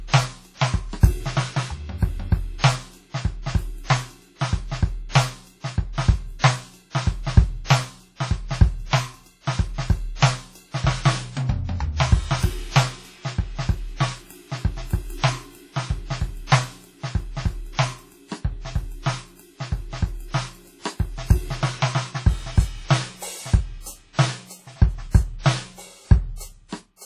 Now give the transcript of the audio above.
(no speech)